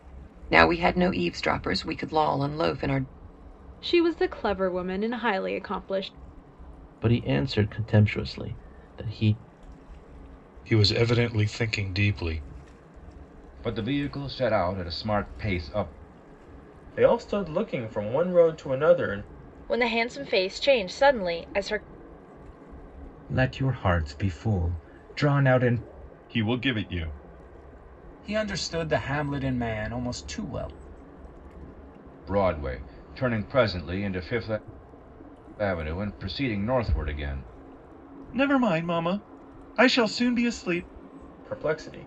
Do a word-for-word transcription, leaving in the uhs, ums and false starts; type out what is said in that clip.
Now we had no eavesdroppers. We could loll and loaf in our... She was the clever woman and highly accomplished. But he answered contemptuously that he... He was evidently thinking deeply. But the vehicle set out at a smart pace up. They all stood looking from one road to another, when the handsome face changed suddenly as her... Let your hearts be full, drawn out in... He will give it you. He understood the Hamlet in man almost too well. Broadway, turning presently into Fifth Avenue and proceeding northward again. Never mind, Mama. I shall soon be asleep. Perplexity.